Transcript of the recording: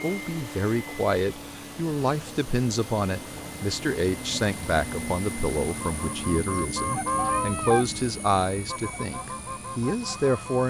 Oh, be very quiet. Your life depends upon it." Mr. H. sank back upon the pillow from which he had arisen, and closed his eyes to think. "He is, therefore,